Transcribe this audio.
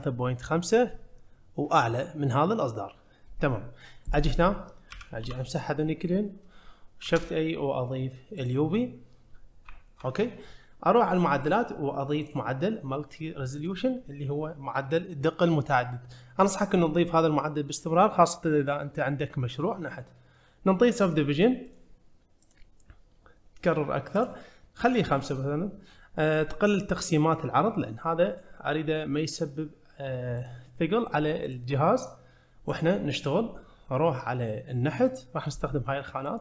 3.5 واعلى من هذا الاصدار. تمام. اجي هنا اجي امسح هذول كلهن شفت اي واضيف اليوفي. اوكي. اروح على المعدلات واضيف معدل مالتي ريزوليوشن اللي هو معدل الدقه المتعدد. انصحك انه تضيف هذا المعدل باستمرار خاصه اذا انت عندك مشروع نحت. نعطيه سب ديفيجن تكرر اكثر خليه 5 مثلا. تقلل تقسيمات العرض لان هذا اريده ما يسبب ثقل على الجهاز واحنا نشتغل. اروح على النحت راح نستخدم هاي الخانات